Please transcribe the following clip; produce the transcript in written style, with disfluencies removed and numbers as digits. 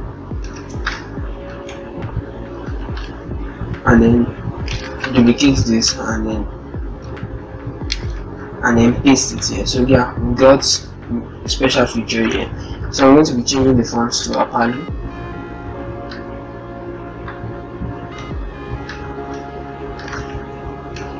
and then duplicate this and then paste it here. So yeah, we got a special feature here. So I'm going to be changing the fonts to Apali.